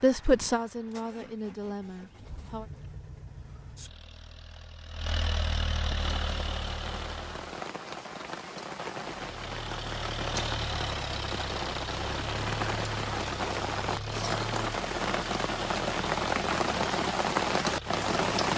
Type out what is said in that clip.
This puts Sazin rather in a dilemma.